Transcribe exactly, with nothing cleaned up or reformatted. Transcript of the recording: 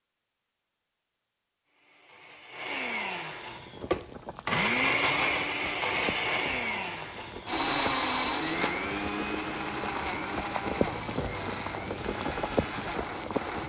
(no speech)